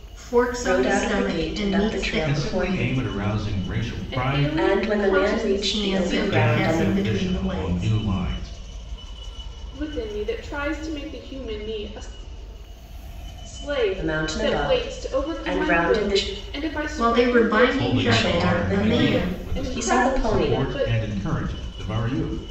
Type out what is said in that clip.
forks out his stomach and meets the trail before him. Aim at arousing racial pride. And when the man reached the open ground on the between the legs. Within me that tries to make the human me a slave the mountain that above, waits to overcome and my will. And if I while they were binding each other, the man, he saw the pony and encouraged the Variu.